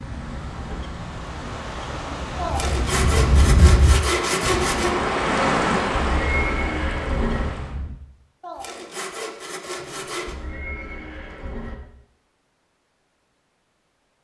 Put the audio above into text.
(no speech)